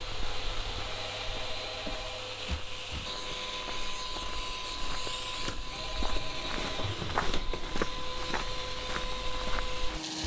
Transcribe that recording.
(no speech)